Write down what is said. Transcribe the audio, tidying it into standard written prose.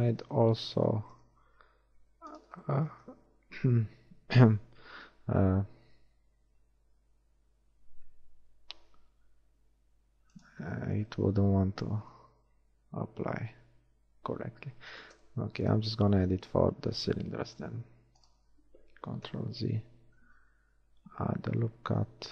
might also it wouldn't want to apply correctly. Okay, I'm just gonna edit for the cylinders then. Ctrl Z, add the loop cut.